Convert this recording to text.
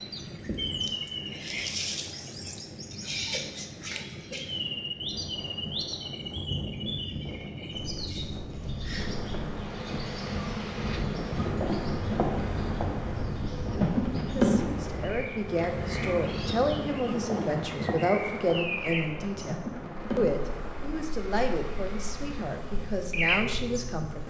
The scenes Eric began his story, telling him of his adventures without forgetting any detail. Through it, he was delighted for his sweetheart because now she was comfortable.